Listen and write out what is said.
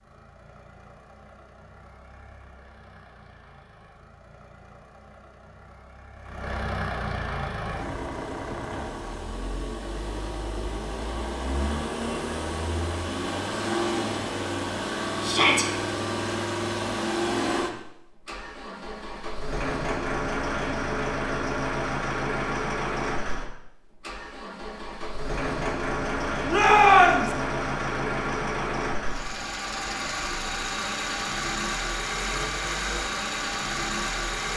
(no speech)